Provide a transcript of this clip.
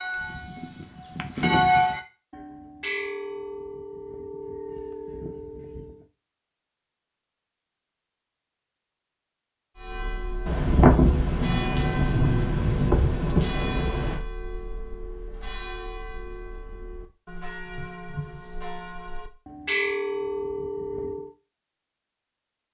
(no speech)